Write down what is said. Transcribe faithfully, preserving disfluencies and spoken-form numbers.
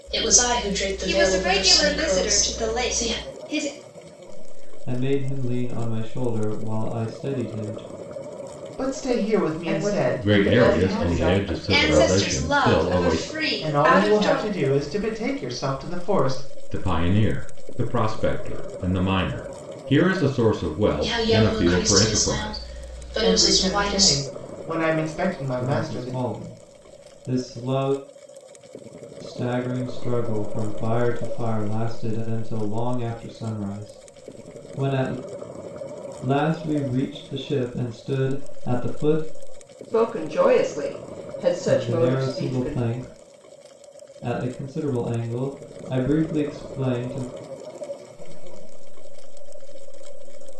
It was I who draped the veil. He was a regular visitor to the lake. See, his... I made him lean on my shoulder while I steadied him. Let's stay here with me instead. Great areas and the edge of civilization still awaits. Free. And all you will have to do is to betake yourself to the forest. The pioneer, the prospector, and the miner. Here is a source of wealth yeah, yeah, and a field for enterprise. But it was as white as... When I'm inspecting my master's home. This slow, staggering struggle from fire to fire lasted until long after sunrise. When at last we reached the ship and stood at the foot, spoken joyously, had such the narrow single plank at a considerable angle, I briefly explained to